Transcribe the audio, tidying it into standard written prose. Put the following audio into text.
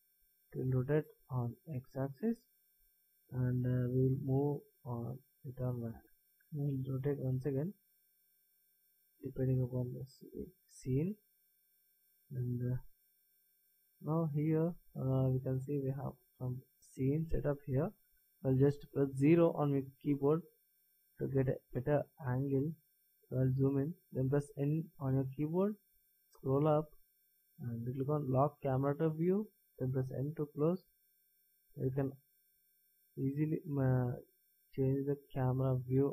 It will rotate on x-axis, and we will move on return back. We will rotate once again depending upon the scene. And now here we can see we have some scene set up here. I'll just press 0 on my keyboard to get a better angle. So I'll zoom in, then press N on your keyboard, scroll up and click on lock camera to view, then press N to close. You can easily change the camera view